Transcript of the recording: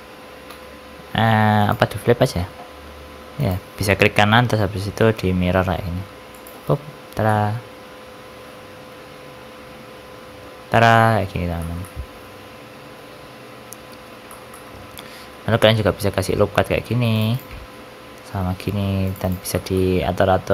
apa tuh, flip aja ya, bisa klik kanan terus habis itu di mirror kayak ini. Tada kayak gini teman-teman. Lalu kalian juga bisa kasih loop cut kayak gini sama gini, dan bisa diatur-atur